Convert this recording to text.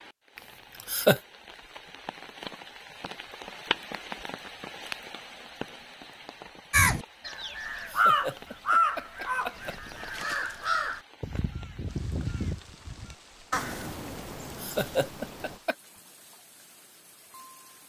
(no speech)